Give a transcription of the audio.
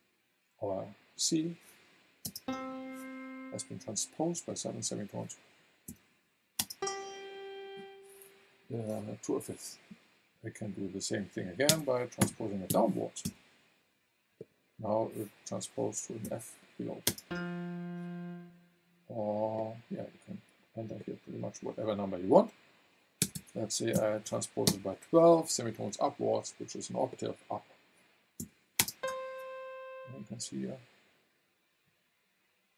or C has been transposed by 7 semicolons to a fifth. I can do the same thing again by transposing it downwards. Now it transposed to an F below. Or, yeah, you can enter here pretty much whatever number you want. Let's say I transpose it by 12 semitones upwards, which is an octave up. And you can see here